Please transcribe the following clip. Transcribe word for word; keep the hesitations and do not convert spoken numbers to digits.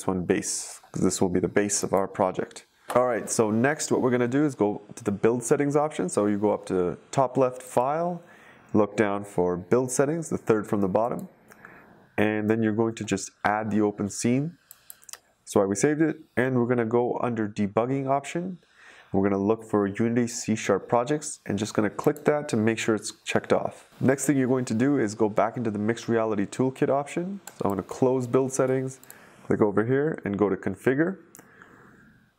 this one base, because this will be the base of our project. All right, so next what we're gonna do is go to the build settings option. So you go up to top left file, look down for build settings, the third from the bottom, and then you're going to just add the open scene. So why we saved it, and we're gonna go under debugging option. We're gonna look for Unity C Sharp projects and just gonna click that to make sure it's checked off. Next thing you're going to do is go back into the Mixed Reality Toolkit option. So I'm gonna close build settings, click over here and go to configure.